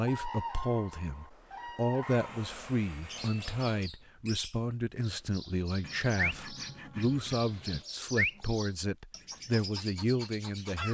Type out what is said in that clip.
Life appalled him. All that was free, untied, responded instantly like chaff. Loose objects fled towards it. There was a yielding in the